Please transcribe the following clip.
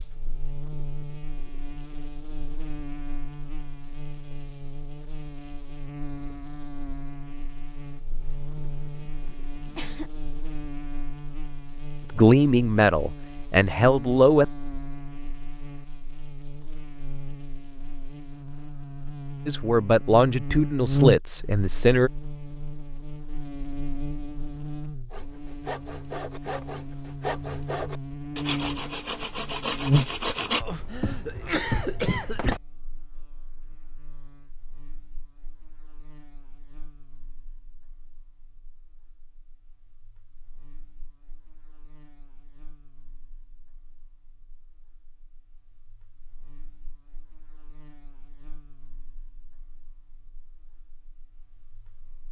Gleaming metal and held low at were but longitudinal slits in the center.